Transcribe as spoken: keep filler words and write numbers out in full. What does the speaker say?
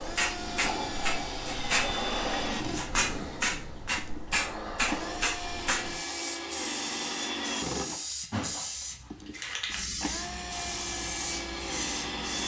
(no speech)